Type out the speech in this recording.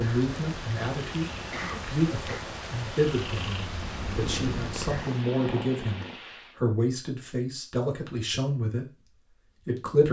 movement and attitude, beautiful and vivid to him that she had something more to give him. Her wasted face delicately shone with it. It glittered